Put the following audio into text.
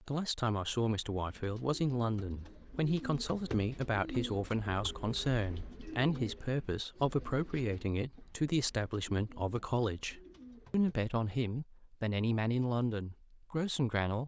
The last time I saw Mr. Whitefield was in London, when he consulted me about his orphan house concern, and his purpose of appropriating it to the establishment of a college. I wouldn't bet on him than any man in London. Grossengrannel